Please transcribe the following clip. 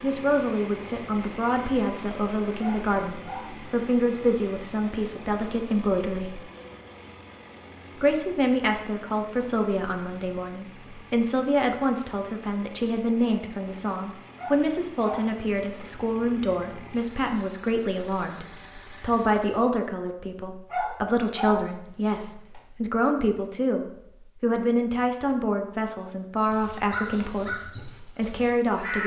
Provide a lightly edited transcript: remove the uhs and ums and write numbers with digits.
Miss Rosalie would sit on the broad piazza overlooking the garden, her fingers busy with some piece of delicate embroidery. Grace and Mammy Esther called for Sylvia on Monday morning, and Sylvia at once told her friend that she had been named from the song. When Mrs. Fulton appeared at the schoolroom door Miss Patten was greatly alarmed, told by the older colored people, of little children, yes, and grown people too, who had been enticed on board vessels in far off African ports and carried off to